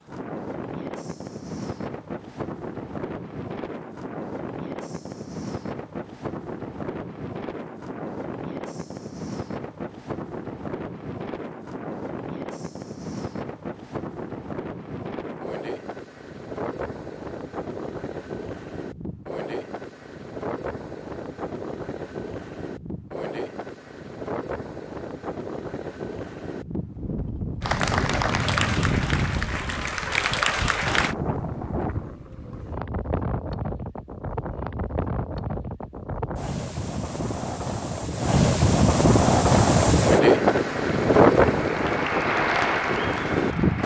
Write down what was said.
(no speech)